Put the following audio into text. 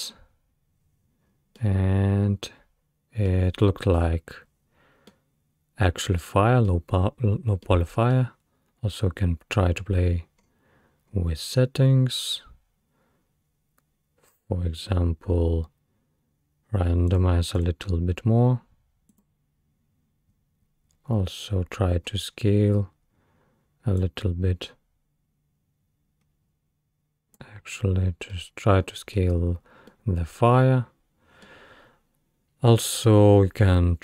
and it looked like actually fire, low poly fire. Also can try to play with settings. For example, randomize a little bit more. Also try to scale a little bit. Actually, just try to scale the fire. Also, you can